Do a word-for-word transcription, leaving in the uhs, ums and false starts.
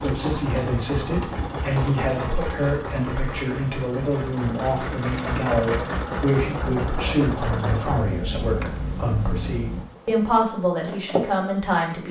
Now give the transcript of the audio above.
Sissy had insisted, and he had put her and the picture into a little room off the main gallery where he could shoot on Lothario's work unperceived. Impossible that he should come in time to be